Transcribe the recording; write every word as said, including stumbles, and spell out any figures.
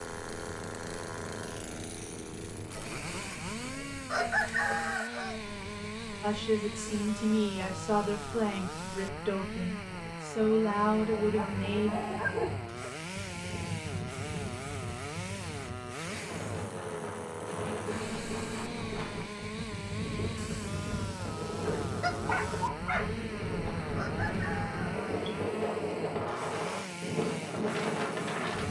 Hush as it seemed to me, I saw their flanks ripped open, so loud it would have made